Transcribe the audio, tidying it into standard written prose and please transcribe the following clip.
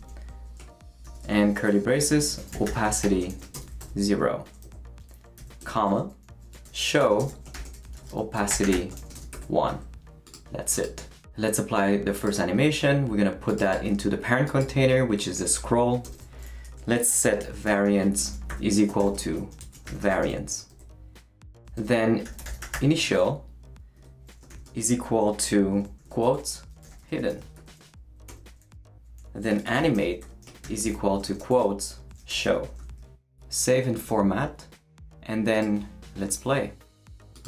and curly braces, opacity 0, comma, show, opacity 1. That's it. Let's apply the first animation. We're gonna put that into the parent container, which is the scroll. Let's set variance is equal to variance. Then initial is equal to quotes hidden. Then animate is equal to quotes show. Save and format, and then let's play.